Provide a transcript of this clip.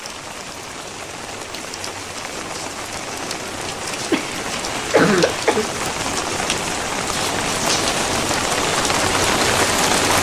(no speech)